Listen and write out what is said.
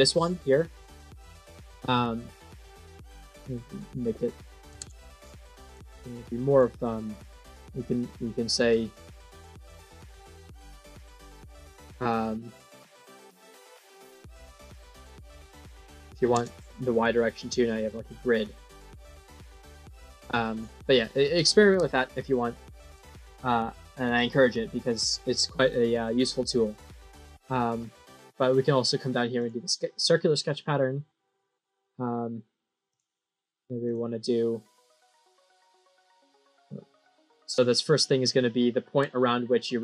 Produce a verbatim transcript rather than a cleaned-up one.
this one here. Um, make it be more of um, we can we can say um, if you want the Y direction too, now you have like a grid. Um, but yeah, experiment with that if you want, uh, and I encourage it because it's quite a uh, useful tool. Um, but we can also come down here and do the circular sketch pattern. Um, maybe we want to do, so this first thing is going to be the point around which you